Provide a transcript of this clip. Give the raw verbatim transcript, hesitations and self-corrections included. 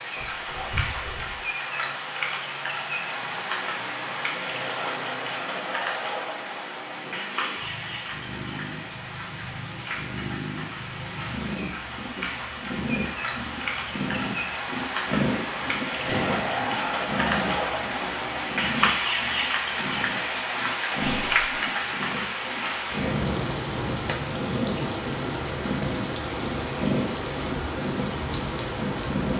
(no speech)